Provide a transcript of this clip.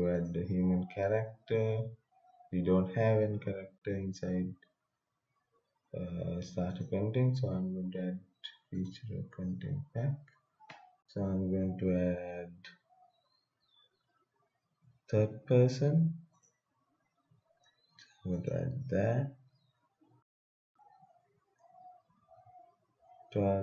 add the human character. We don't have any character inside starter content, so I'm going to add feature content pack. So I'm going to add third person. I'm going to add that.